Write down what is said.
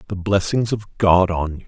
the blessings of God on you.